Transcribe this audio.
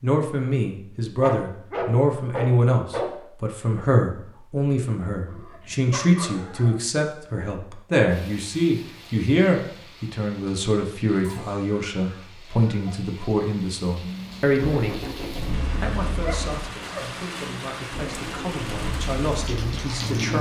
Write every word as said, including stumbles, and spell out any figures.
nor from me, his brother, nor from anyone else, but from her, only from her. She entreats you to accept her help." "There, you see, you hear?" He turned with a sort of fury to Alyosha, pointing to the poor imbecile. "Very morning. At my first sight of it, I thought that it might replace the common one which I lost in Easter